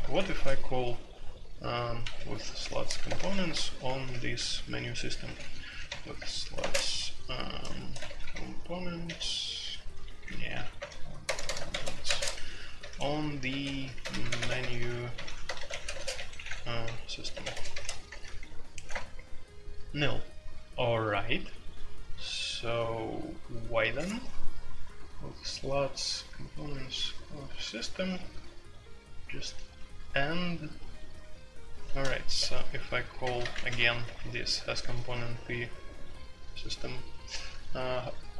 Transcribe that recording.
What if I call with sluts components on this menu system with sluts components, yeah, on the menu system nil. Alright, so why then? With sluts components of system, just end. Alright, so if I call again this has component p system